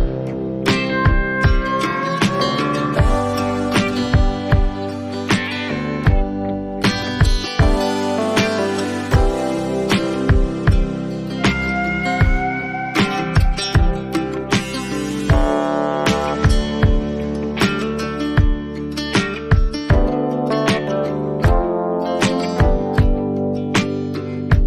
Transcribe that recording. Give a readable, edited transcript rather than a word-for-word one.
(no speech)